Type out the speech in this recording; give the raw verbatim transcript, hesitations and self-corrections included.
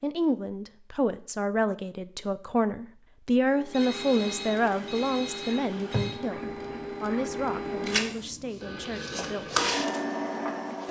In England poets are relegated to a corner. The earth and the fulness thereof belongs to the men who can kill. On this rock have the English state and church been built.